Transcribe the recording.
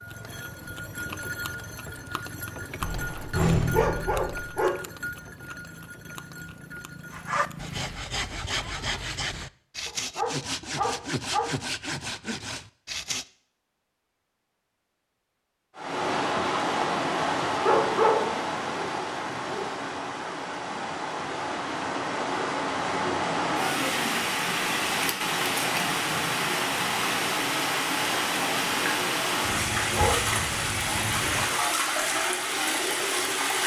(no speech)